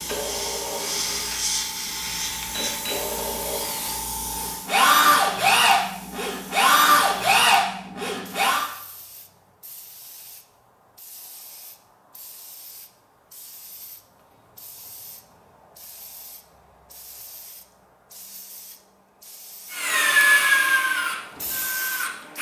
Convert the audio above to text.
(no speech)